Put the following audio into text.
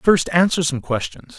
First, answer some questions.